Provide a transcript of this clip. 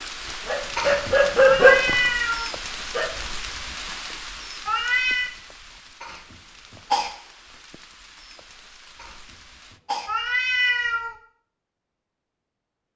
(no speech)